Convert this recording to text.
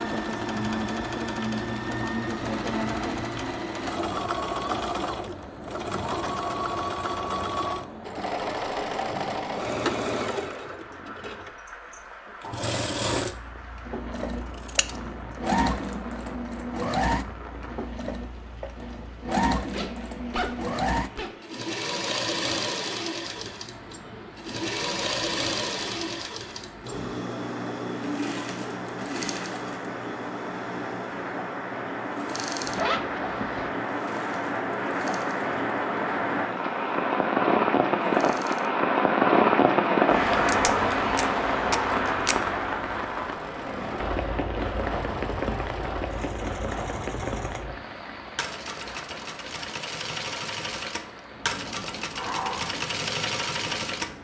(no speech)